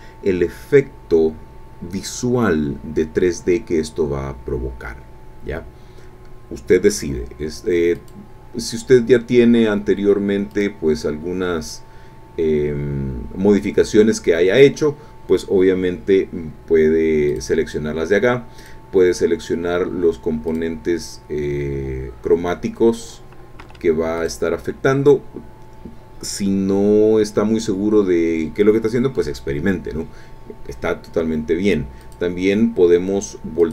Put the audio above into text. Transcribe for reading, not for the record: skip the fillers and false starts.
el efecto visual de 3D que esto va a provocar, ¿ya? Usted decide. Si usted ya tiene anteriormente pues algunas modificaciones que haya hecho, pues obviamente puede seleccionarlas de acá. Puede seleccionar los componentes cromáticos que va a estar afectando. Si no está muy seguro de qué es lo que está haciendo, pues experimente, ¿no? Está totalmente bien. También podemos voltear